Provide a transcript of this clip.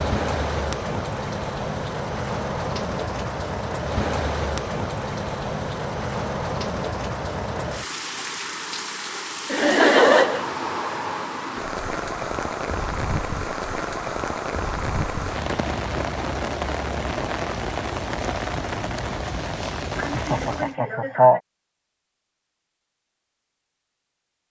(no speech)